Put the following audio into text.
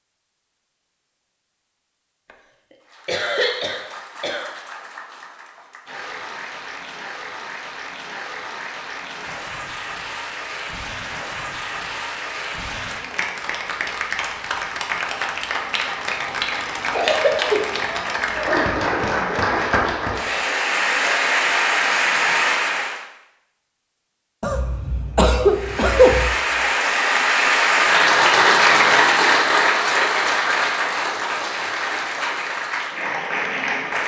(no speech)